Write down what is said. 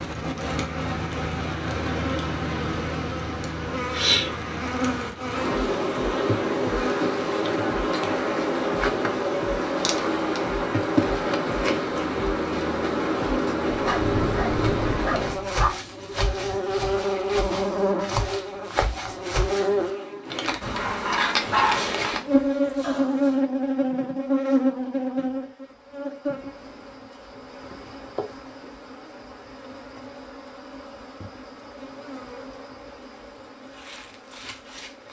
(no speech)